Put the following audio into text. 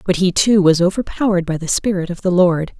But he too was overpowered by the Spirit of the Lord,